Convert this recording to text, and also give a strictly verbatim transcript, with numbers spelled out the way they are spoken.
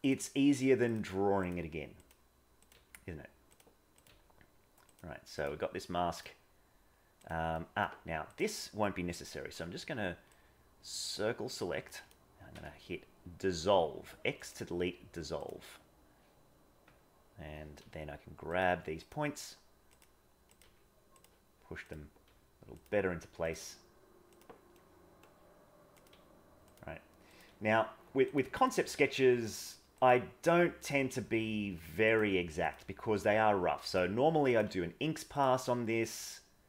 it's easier than drawing it again, isn't it? Right, so we've got this mask. Um, ah, now this won't be necessary, so I'm just going to circle select. I'm going to hit dissolve, X to delete dissolve. And then I can grab these points, push them a little better into place. Right. Now, with, with concept sketches, I don't tend to be very exact because they are rough. So normally I do an inks pass on this,